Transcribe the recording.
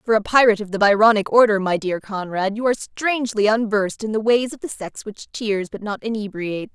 For a pirate of the Byronic order, my dear Conrad, you are strangely unversed in the ways of the sex which cheers but not inebriates.